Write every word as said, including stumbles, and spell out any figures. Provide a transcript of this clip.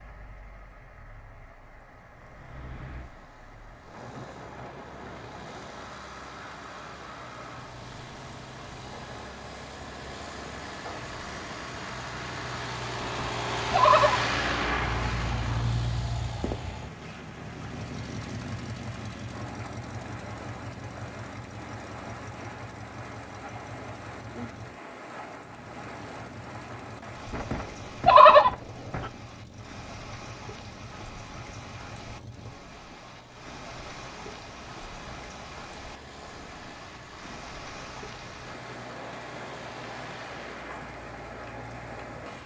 (no speech)